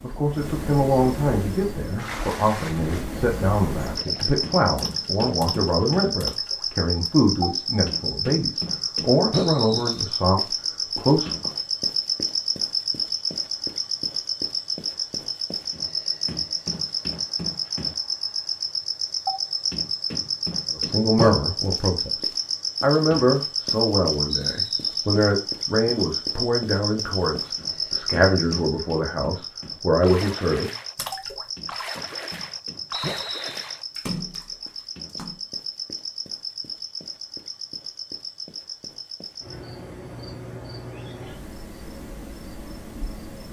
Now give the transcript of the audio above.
Of course, it took him a long time to get there, for often they set down the basket to pick flowers, or watch a robin redbreast carrying food to its nest full of babies, or to run over the soft, close a single murmur or protest. I remember so well one day, when the rain was pouring down in torrents. The scavengers were before the house, where I was in service.